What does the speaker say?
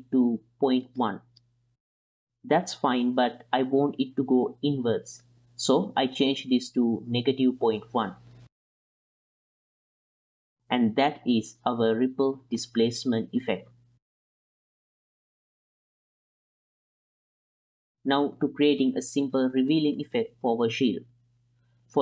to 0.1. That's fine, but I want it to go inwards. So I change this to negative 0.1. And that is our ripple displacement effect. Now to creating a simple revealing effect for our shield.